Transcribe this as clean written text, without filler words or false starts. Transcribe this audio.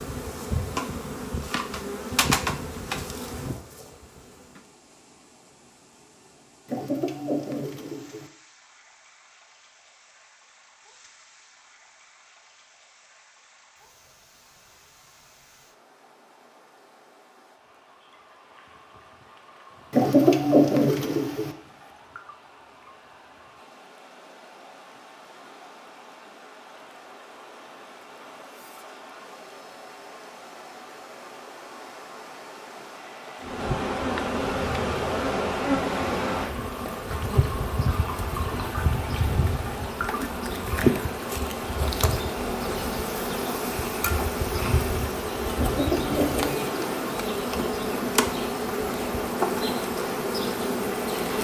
(no speech)